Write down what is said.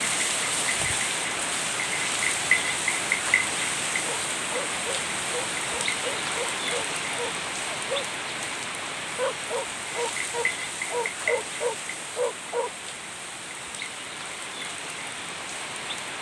(no speech)